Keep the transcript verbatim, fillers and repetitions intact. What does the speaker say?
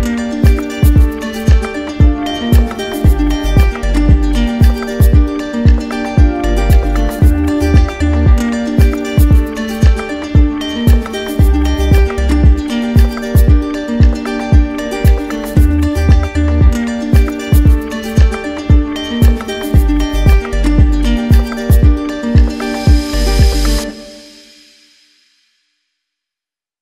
(no speech)